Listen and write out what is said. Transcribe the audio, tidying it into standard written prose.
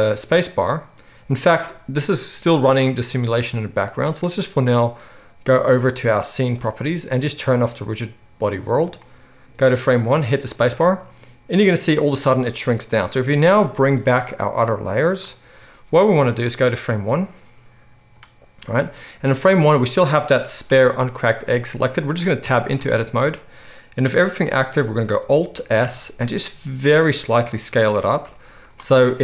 spacebar. In fact, this is still running the simulation in the background. So let's just for now go over to our scene properties and just turn off the rigid body world. Go to frame 1, hit the spacebar, and you're going to see all of a sudden it shrinks down. So if you now bring back our other layers, what we want to do is go to frame 1. All right, and in frame 1, we still have that spare uncracked egg selected. We're just going to tab into edit mode. And with everything active, we're going to go Alt S and just very slightly scale it up. So